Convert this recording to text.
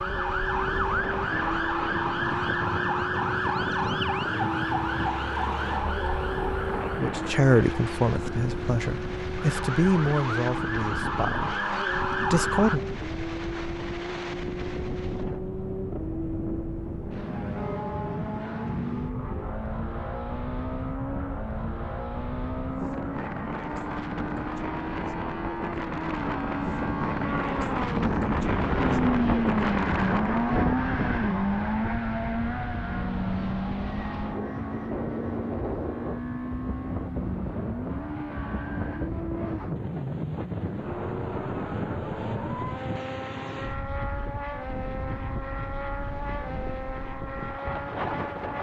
Which charity conformeth to his pleasure, if to be more exalted we aspire. Discordant.